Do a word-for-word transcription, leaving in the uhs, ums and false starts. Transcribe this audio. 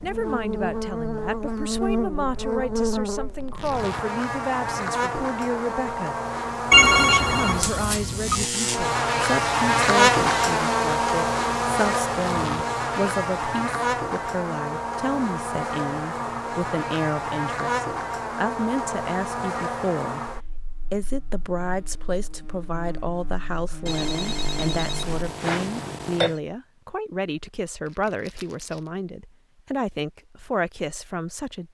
Never mind about telling that, but persuade Mama to write Sister something crawly for leave of absence for poor dear Rebecca. Here she comes, her eyes red with detail. Such detail, she reflected, self-sparing, was of a piece with her life. Tell me, said Annie, with an air of interest. I've meant to ask you before. Is it the bride's place to provide all the house linen and that sort of thing? Nelia, quite ready to kiss her brother if he were so minded. And I think, for a kiss from such a